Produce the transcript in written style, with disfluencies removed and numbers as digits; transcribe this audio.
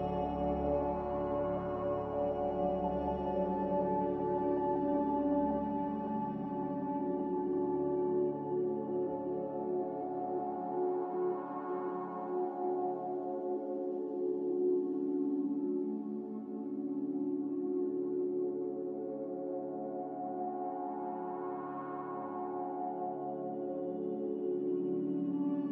(no speech)